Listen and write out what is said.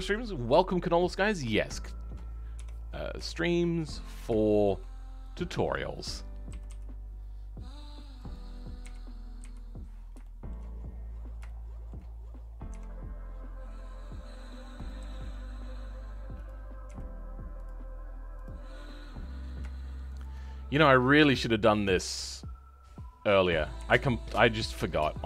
streams. Welcome, Canolos guys. Yes, streams for tutorials. You know, I really should have done this earlier. I just forgot.